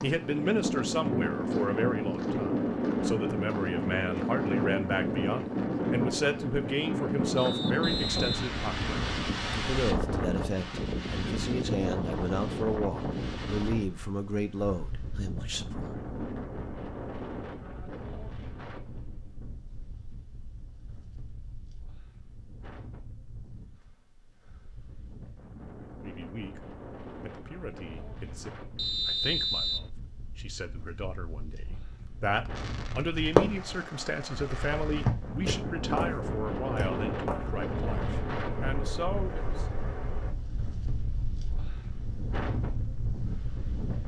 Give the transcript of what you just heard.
He had been minister somewhere for a very long time, so that the memory of man hardly ran back beyond it, and was said to have gained for himself very extensive popularity. With an oath to that effect, and kissing his hand, I went out for a walk, relieved from a great load. I am much surprised. Maybe weak, but purity insipid. I think, my love, she said to her daughter one day, that, under the immediate circumstances of the family, we should retire for a while into private life. And so it is.